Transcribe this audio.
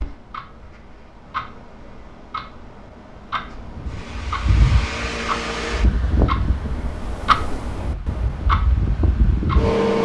(no speech)